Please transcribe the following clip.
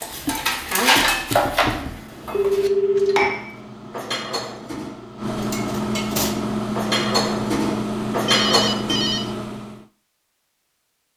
(no speech)